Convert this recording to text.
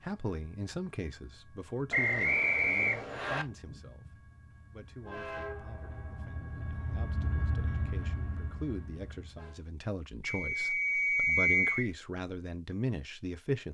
Happily, in some cases, before too late, he finds himself, but too often poverty of the family and the obstacles to education preclude the exercise of intelligent choice, but increase rather than diminish the efficiency